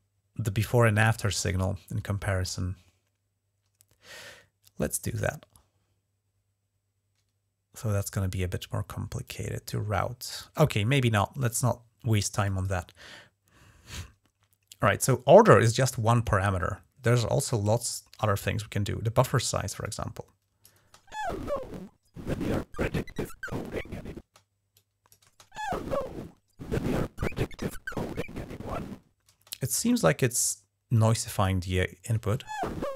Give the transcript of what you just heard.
the before and after signal in comparison. Let's do that. So that's going to be a bit more complicated to route. Okay, maybe not. Let's not waste time on that. All right, so order is just one parameter. There's also lots other things we can do. The buffer size, for example. Hello, linear predictive coding. Hello, linear predictive coding, anyone? It seems like it's noisifying the input.